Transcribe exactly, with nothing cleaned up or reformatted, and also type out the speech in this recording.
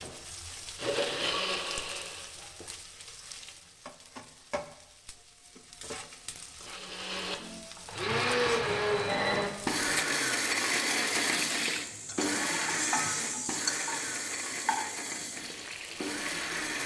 (no speech)